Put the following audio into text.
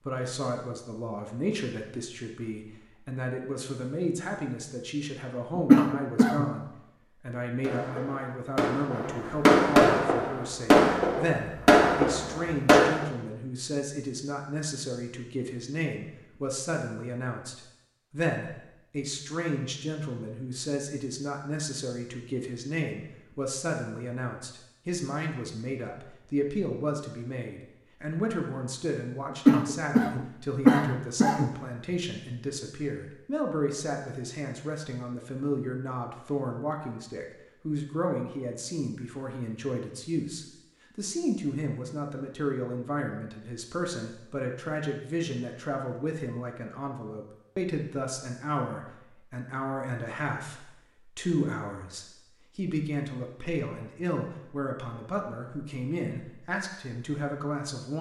but I saw it was the law of nature that this should be, and that it was for the maid's happiness that she should have a home when I was gone. And I made up my mind without a murmur to help her for her sake. Then a strange gentleman who says it is not necessary to give his name was suddenly announced. Then a strange gentleman who says it is not necessary to give his name was suddenly announced. His mind was made up. The appeal was to be made. And Winterbourne stood and watched him sadly till he entered the second plantation and disappeared. Melbury sat with his hands resting on the familiar knobbed thorn walking-stick, whose growing he had seen before he enjoyed its use. The scene to him was not the material environment of his person, but a tragic vision that traveled with him like an envelope. Waited thus an hour and a half, 2 hours. He began to look pale and ill, whereupon the butler, who came in, asked him to have a glass of wine.